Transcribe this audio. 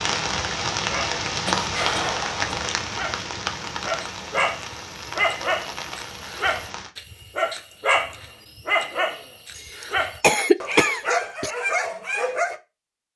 (no speech)